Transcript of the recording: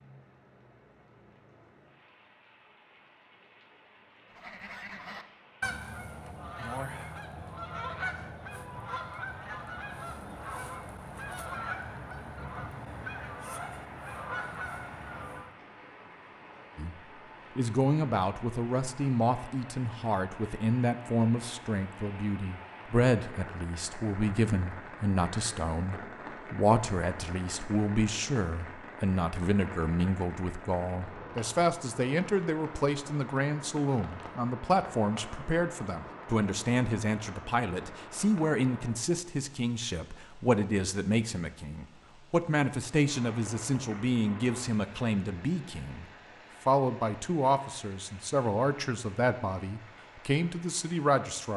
Is going about with a rusty, moth-eaten heart within that form of strength or beauty. Bread, at least, will be given, and not a stone. Water, at least, will be sure, and not vinegar mingled with gall. As fast as they entered, they were placed in the grand saloon, on the platforms prepared for them. To understand his answer to Pilate, see wherein consists his kingship, what it is that makes him a king. What manifestation of his essential being gives him a claim to be king? Followed by 2 officers and several archers of that body, came to the city registrar